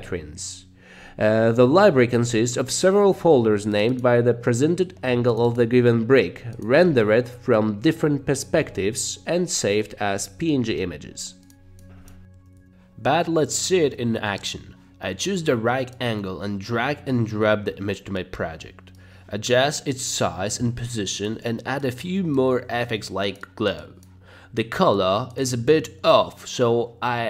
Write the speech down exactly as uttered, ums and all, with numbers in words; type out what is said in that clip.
veterans. Uh, the library consists of several folders named by the presented angle of the given brick, rendered from different perspectives and saved as P N G images. But let's see it in action. I choose the right angle and drag and drop the image to my project. Adjust its size and position and add a few more effects like glow. The color is a bit off, so I